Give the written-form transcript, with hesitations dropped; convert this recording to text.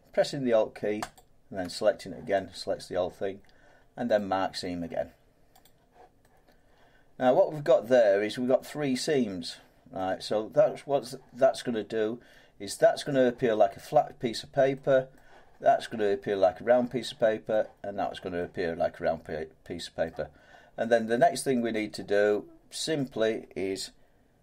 pressing the Alt key and then selecting it again, selects the whole thing, and then mark seam again. Now what we've got there is we've got 3 seams, right? So that's what that's going to do, is that's going to appear like a flat piece of paper, that's going to appear like a round piece of paper, and that's going to appear like a round piece of paper. And then the next thing we need to do simply is